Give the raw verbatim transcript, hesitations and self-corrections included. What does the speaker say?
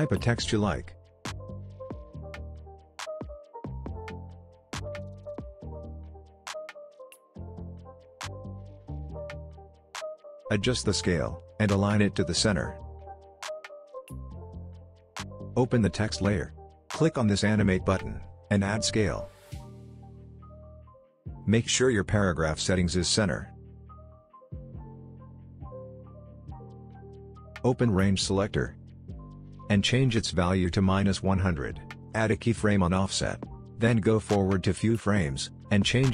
Type a text you like. Adjust the scale, and align it to the center. Open the text layer. Click on this Animate button, and add scale. Make sure your paragraph settings is center. Open Range Selector, and change its value to minus one hundred, add a keyframe on offset. Then go forward to few frames, and change